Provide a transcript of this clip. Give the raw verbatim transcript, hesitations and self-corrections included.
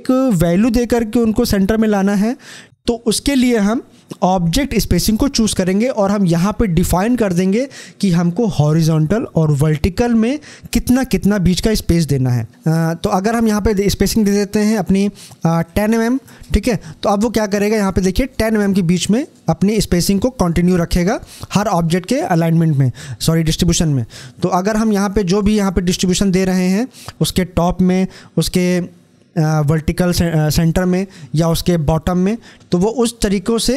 एक वैल्यू दे करके उनको सेंटर में लाना है, तो उसके लिए हम ऑब्जेक्ट स्पेसिंग को चूज़ करेंगे और हम यहाँ पे डिफाइन कर देंगे कि हमको हॉरिजॉन्टल और वर्टिकल में कितना कितना बीच का स्पेस देना है। आ, तो अगर हम यहाँ पे स्पेसिंग दे देते हैं अपनी टेन एम एम, ठीक है, तो अब वो क्या करेगा, यहाँ पे देखिए टेन एम एम के बीच में अपनी स्पेसिंग को कंटिन्यू रखेगा हर ऑब्जेक्ट के अलाइनमेंट में, सॉरी डिस्ट्रीब्यूशन में। तो अगर हम यहाँ पे जो भी यहाँ पे डिस्ट्रीब्यूशन दे रहे हैं उसके टॉप में, उसके वर्टिकल सेंटर में या उसके बॉटम में, तो वो उस तरीक़ों से